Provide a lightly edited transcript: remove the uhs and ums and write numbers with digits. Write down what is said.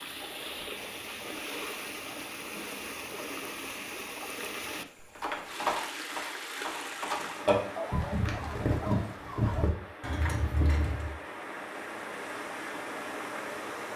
(no speech)